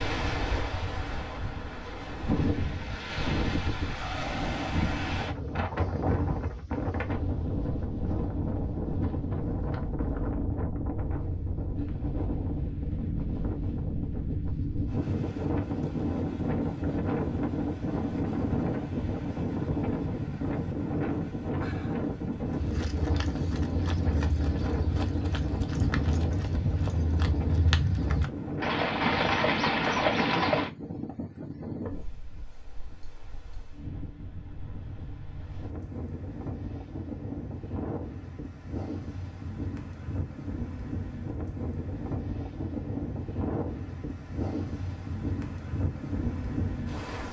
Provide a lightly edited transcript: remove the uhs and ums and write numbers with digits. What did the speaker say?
(no speech)